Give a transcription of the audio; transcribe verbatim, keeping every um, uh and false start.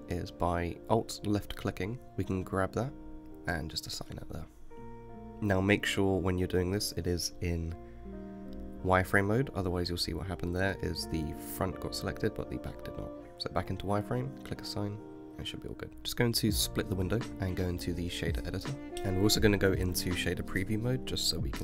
is by Alt left clicking, we can grab that and just assign it there. Now make sure when you're doing this it is in wireframe mode, otherwise you'll see what happened there is the front got selected but the back did not. So back into wireframe, click assign, and it should be all good. Just going to split the window and go into the shader editor, and we're also going to go into shader preview mode just so we can